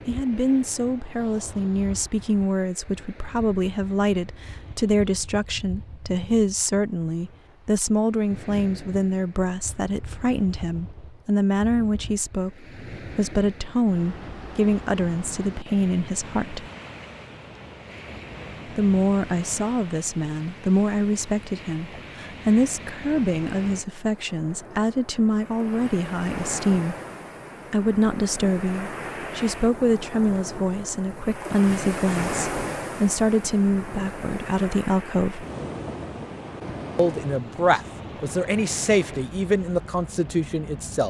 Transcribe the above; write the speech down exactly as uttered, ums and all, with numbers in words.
They had been so perilously near speaking words which would probably have lighted, to their destruction, to his certainly, the smouldering flames within their breasts, that it frightened him, and the manner in which he spoke was but a tone giving utterance to the pain in his heart. The more I saw of this man, the more I respected him, and this curbing of his affections added to my already high esteem. "I would not disturb you." She spoke with a tremulous voice and a quick, uneasy glance, and started to move backward out of the alcove. In a breath, was there any safety even in the Constitution itself?